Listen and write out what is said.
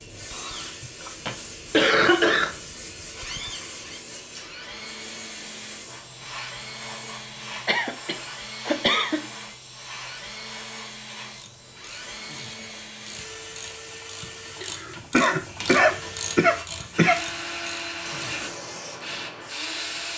(no speech)